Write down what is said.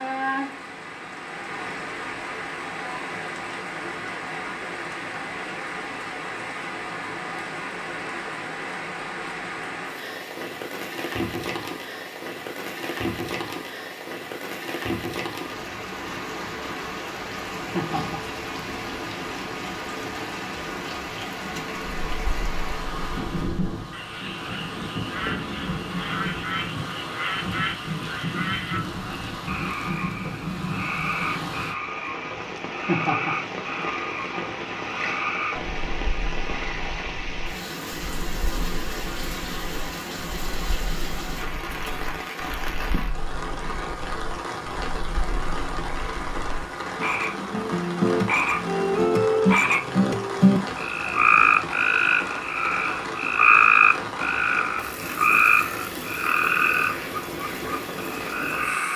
(no speech)